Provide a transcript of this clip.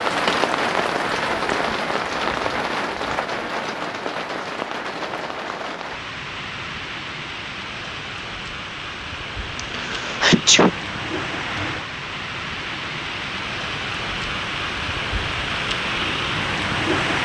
(no speech)